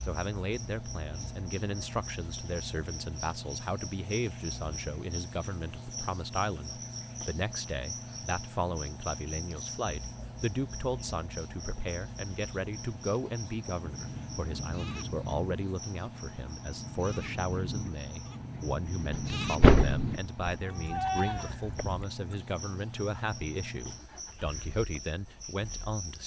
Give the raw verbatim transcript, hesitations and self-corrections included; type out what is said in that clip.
So having laid their plans and given instructions to their servants and vassals how to behave to Sancho in his government of the Promised Island, the next day, that following Clavileño's flight, the Duke told Sancho to prepare and get ready to go and be governor, for his islanders were already looking out for him as for the showers of May, one who meant to follow them and by their means bring the full promise of his government to a happy issue. Don Quixote then went on to